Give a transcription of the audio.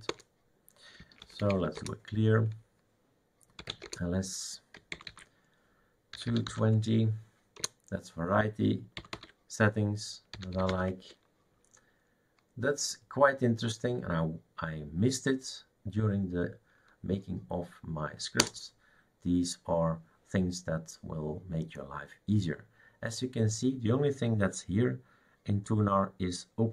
So let's do a clear ls 220. That's variety settings that I like. That's quite interesting, and I missed it during the making of my scripts. These are things that will make your life easier. As you can see, the only thing that's here in ToonR is open